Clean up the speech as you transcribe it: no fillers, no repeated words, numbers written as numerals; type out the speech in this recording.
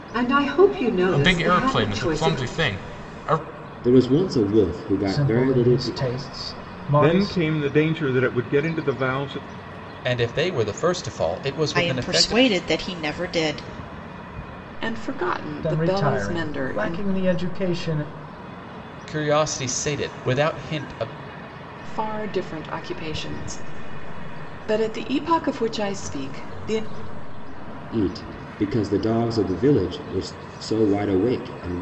And I hope you know a big airplane is a clumsy thing. There was once a wolf who got very little tastes. Then came the danger that it would get into the valves. And if they were the first to fall, it was with an effect. I am persuaded that he never did. And forgotten the bellows mender. Lacking the education. Curiosity sated, without hint of far different occupations. But at the epoch of which I speak, eat, because the dogs of the village were so wide awake and